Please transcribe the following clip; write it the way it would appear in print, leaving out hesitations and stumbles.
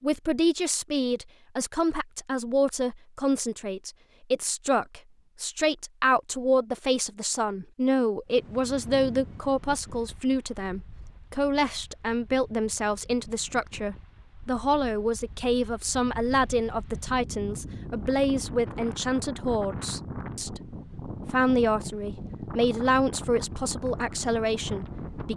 With prodigious speed, as compact as water concentrate, it struck, straight out toward the face of the sun. No, it was as though the corpuscles flew to them, coalesced and built themselves into the structure. The hollow was a cave of some Aladdin of the Titans, ablaze with enchanted hordes. Found the artery, made allowance for its possible acceleration,